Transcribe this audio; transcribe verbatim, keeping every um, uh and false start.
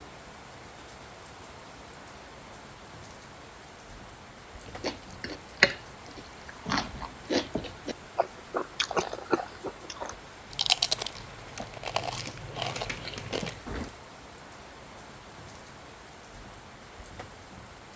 (no speech)